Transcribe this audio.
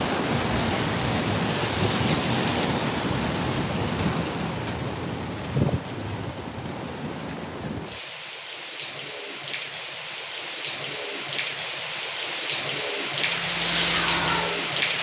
(no speech)